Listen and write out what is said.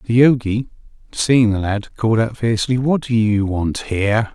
The yogi, seeing the lad, called out fiercely, "What do you want here?"